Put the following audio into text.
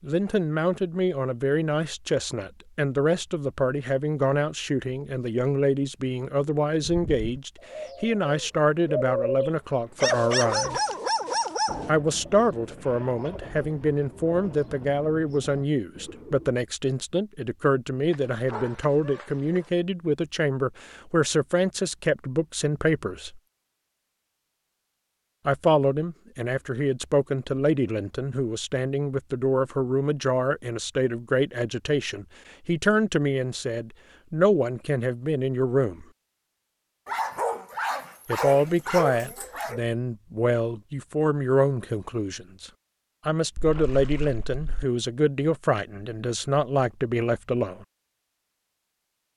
Linton mounted me on a very nice chestnut, and the rest of the party having gone out shooting, and the young ladies being otherwise engaged, he and I started about 11 o'clock for our ride. I was startled for a moment, having been informed that the gallery was unused, but the next instant it occurred to me that I had been told it communicated with a chamber where Sir Francis kept books and papers. I followed him, and after he had spoken to Lady Linton, who was standing with the door of her room ajar in a state of great agitation, he turned to me and said, "No one can have been in your room. If all be quiet, then, well, you form your own conclusions. I must go to Lady Linton, who is a good deal frightened and does not like to be left alone."